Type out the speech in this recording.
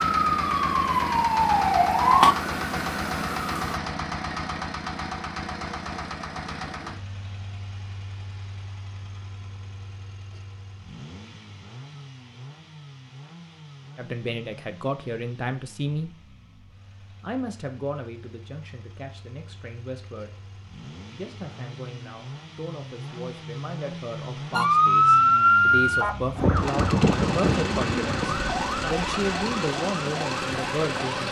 Captain Benedek had got here in time to see me. I must have gone away to the junction to catch the next train westward. Just as I am going now, the tone of his voice reminded her of past days, the days of perfect love and perfect confidence, when she had been the one woman in the world